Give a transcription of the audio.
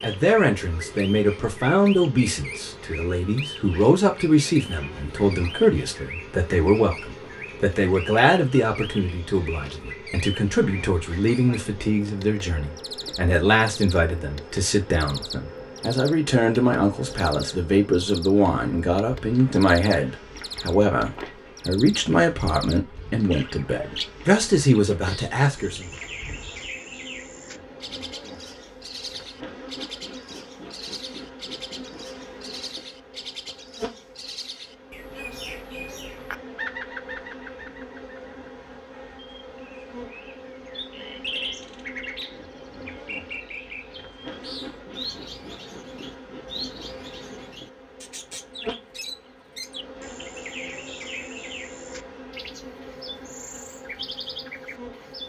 At their entrance, they made a profound obeisance to the ladies, who rose up to receive them and told them courteously that they were welcome, that they were glad of the opportunity to oblige them, and to contribute towards relieving the fatigues of their journey, and at last invited them to sit down with them. As I returned to my uncle's palace, the vapors of the wine got up into my head. However, I reached my apartment and went to bed. Just as he was about to ask her something,